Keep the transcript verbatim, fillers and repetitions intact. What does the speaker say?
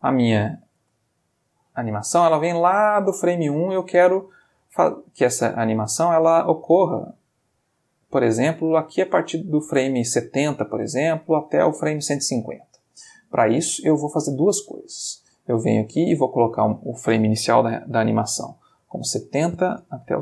a minha animação, ela vem lá do frame um e eu quero que essa animação ela ocorra, por exemplo, aqui a partir do frame setenta, por exemplo, até o frame cento e cinquenta. Para isso, eu vou fazer duas coisas. Eu venho aqui e vou colocar o frame inicial da, da animação como setenta até o